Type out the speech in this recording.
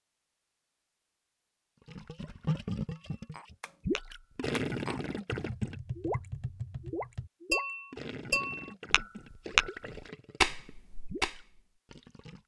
(no speech)